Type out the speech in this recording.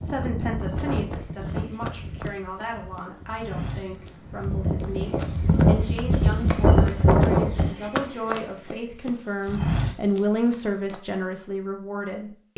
7 a penny at this stuff. Ain't much for carrying all that along, I don't think, grumbled his mate. And Jane's young porter experienced the double joy of faith confirmed and willing service generously rewarded.